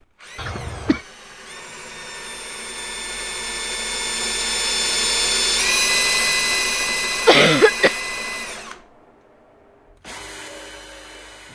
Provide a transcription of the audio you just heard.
(no speech)